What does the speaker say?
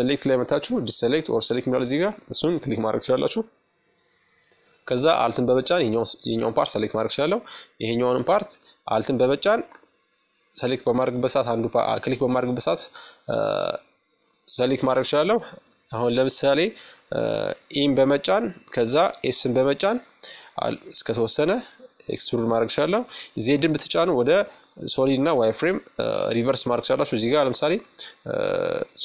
select ላይ መታችሁ deselect or select የሚለው እዚህ ጋር እሱን ክሊክ ማድረግ ትችላላችሁ ከዛ አልትን በመጫን የኛውን ፓርት select ማድረግ ትችላላችሁ ይሄኛውን ፓርት አልትን በመጫን select በማድረግበት ሰዓት አንዱ ክሊክ በማድረግበት ሰዓት select ማድረግ ትችላላችሁ አሁን ለምሳሌ ኢን በመጫን ከዛ ኤስን በመጫን እስከ ተወሰነ ኤክስትሩድ ማድረግ ትችላላችሁ ዜድን ብትጫኑ ወደ ሶሊድ እና ዋይር ፍሬም ሪቨርስ ማድረግ ትችላላችሁ እዚህ ጋር ለምሳሌ